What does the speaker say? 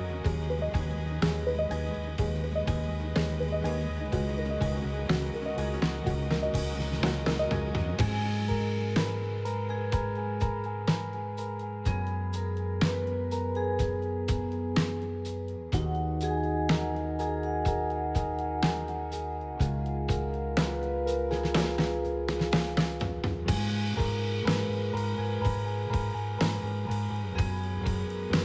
(no speech)